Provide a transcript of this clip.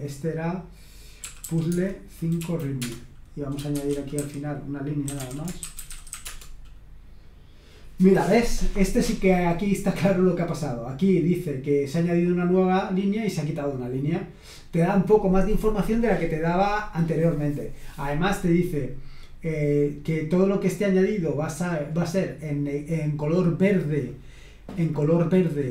Este era puzzle 5 rhythmic. Y vamos a añadir aquí al final una línea nada más. Mira, ¿ves? Este sí que aquí está claro lo que ha pasado. Aquí dice que se ha añadido una nueva línea y se ha quitado una línea. Te da un poco más de información de la que te daba anteriormente. Además te dice que todo lo que esté añadido va a ser en color verde.